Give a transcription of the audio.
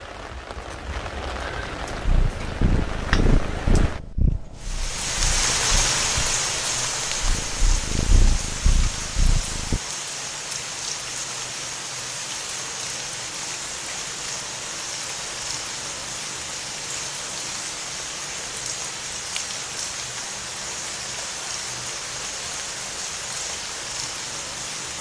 (no speech)